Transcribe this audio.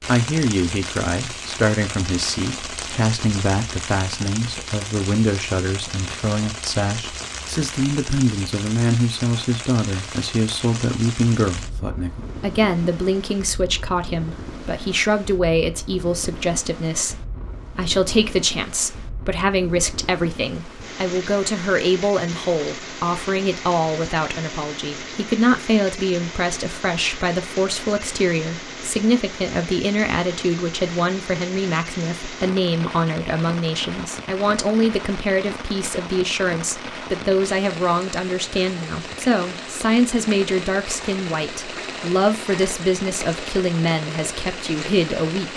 "I hear you," he cried, starting from his seat, casting back the fastenings of the window shutters and throwing up the sash. "This is the independence of a man who sells his daughter, as he has sold that weeping girl," thought Nicholas. Again, the blinking switch caught him, but he shrugged away its evil suggestiveness. "I shall take the chance, but having risked everything, I will go to her able and whole, offering it all without an apology." He could not fail to be impressed afresh by the forceful exterior, significant of the inner attitude which had won for Henry Maximoff a name honored among nations. "I want only the comparative peace of the assurance that those I have wronged understand now. So, science has made your dark skin white. Love for this business of killing men has kept you hid a week.